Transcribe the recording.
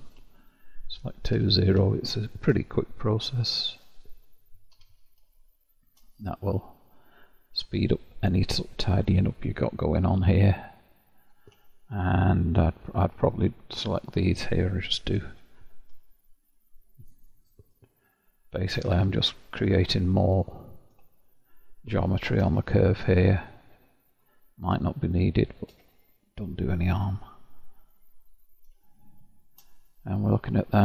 Select 2.0, it's a pretty quick process. That will speed up any sort of tidying up you've got going on here. And I'd probably select these here and just do. Basically, I'm just creating more geometry on the curve here. Might not be needed, but don't do any harm. And we're looking at that.